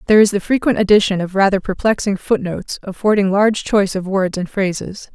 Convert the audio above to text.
There is the frequent addition of rather perplexing footnotes, affording large choice of words and phrases.